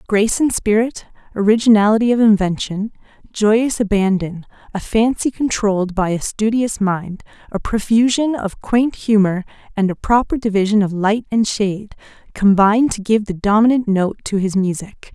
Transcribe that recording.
Grace in spirit, originality of invention, joyous abandon, a fancy controlled by a studious mind, a profusion of quaint humor, and a proper division of light and shade, combine to give the dominant note to his music.